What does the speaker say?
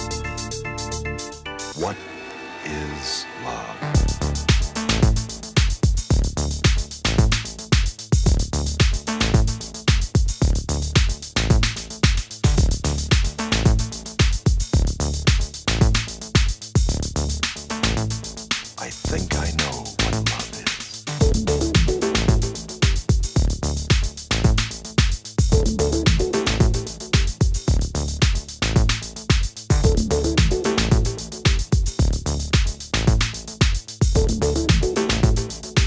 What is love? I think I know what love is.